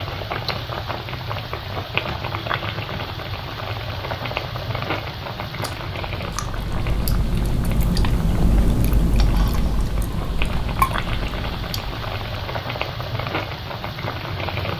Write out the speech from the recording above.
(no speech)